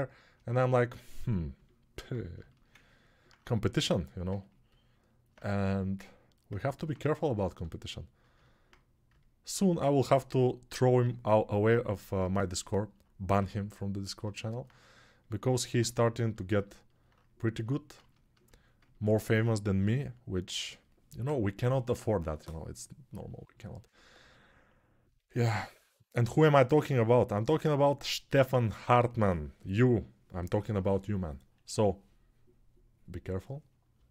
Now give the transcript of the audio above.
And I'm like, competition, you know. And we have to be careful about competition. Soon I will have to throw him away of my Discord, ban him from the Discord channel, because he's starting to get pretty good, more famous than me, which, you know, we cannot afford that, you know, it's normal, we cannot. Yeah, and who am I talking about? I'm talking about Stefan Hartmann, you. I'm talking about you, man. So, be careful.